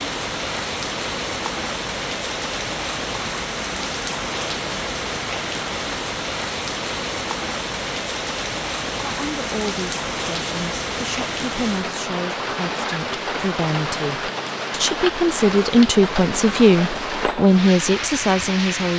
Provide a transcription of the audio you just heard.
Under all these precautions, the shopkeeper must show constant urbanity. It should be considered in 2 points of view. When he is exercising his holy